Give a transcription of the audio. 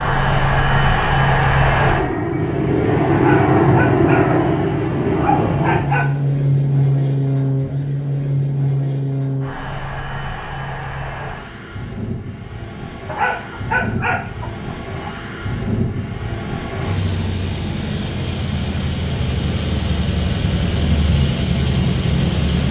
(no speech)